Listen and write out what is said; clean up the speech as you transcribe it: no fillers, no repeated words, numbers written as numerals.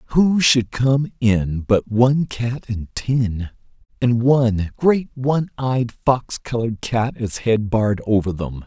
Who should come in but one cat and 10? And one great one-eyed fox-colored cat as head barred over them.